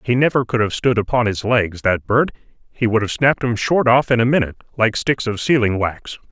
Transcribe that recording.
He never could have stood upon his legs, that bird. He would have snapped 'em short off in a minute, like sticks of sealing wax.